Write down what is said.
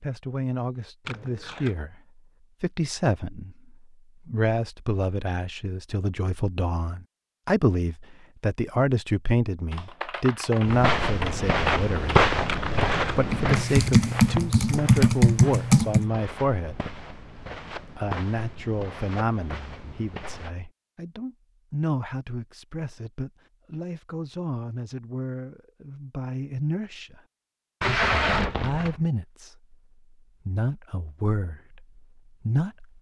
passed away in August of this year. 57. Rest, beloved ashes, till the joyful dawn. I believe that the artist who painted me did so not for the sake of literature, but for the sake of 2 symmetrical warts on my forehead. A natural phenomenon, he would say. I don't know how to express it, but life goes on, as it were, by inertia. 5 minutes. Not a word. Not